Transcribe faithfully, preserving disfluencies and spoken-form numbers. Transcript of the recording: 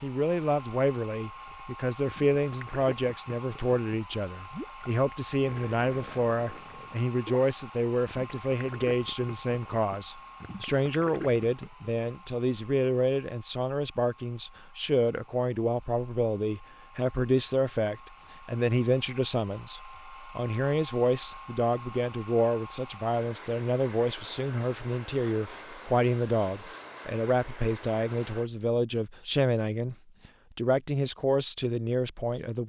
He really loved Waverley because their feelings and projects never thwarted each other. He hoped to see him united with Flora, and he rejoiced that they were effectively engaged in the same cause. The stranger waited, then, till these reiterated and sonorous barkings should, according to all probability, have produced their effect, and then he ventured a summons. On hearing his voice, the dog began to roar with such violence that another voice was soon heard from the interior, quieting the dog, at a rapid pace diagonally towards the village of Scheveningen, directing his course to the nearest point of the